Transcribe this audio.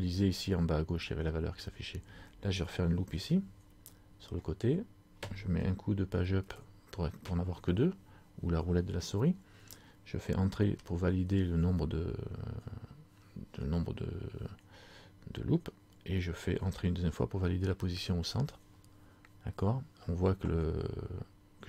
Vous lisez ici en bas à gauche, il y avait la valeur qui s'affichait. Là, je vais refaire une loupe ici, sur le côté. Je mets un coup de page up pour n'en avoir que 2, ou la roulette de la souris. Je fais entrer pour valider le nombre de loupes, et je fais entrer une deuxième fois pour valider la position au centre. D'accord. On voit que